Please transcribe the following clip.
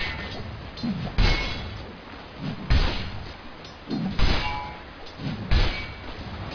(no speech)